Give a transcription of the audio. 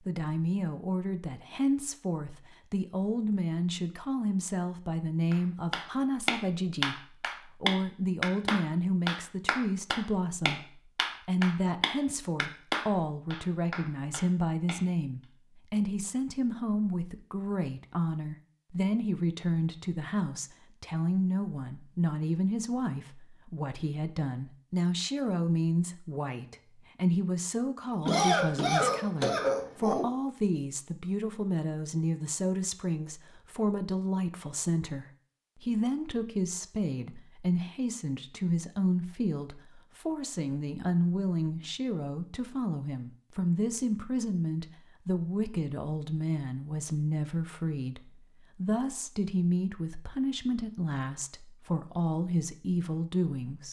The daimyo ordered that henceforth the old man should call himself by the name of Hanasawajiji, or the old man who makes the trees to blossom, and that henceforth all were to recognize him by this name. And he sent him home with great honor. Then he returned to the house, telling no one, not even his wife, what he had done. Now Shiro means white, and he was so called because of his color. For all these, the beautiful meadows near the Soda Springs form a delightful center. He then took his spade and hastened to his own field, forcing the unwilling Shiro to follow him. From this imprisonment, the wicked old man was never freed. Thus did he meet with punishment at last for all his evil doings.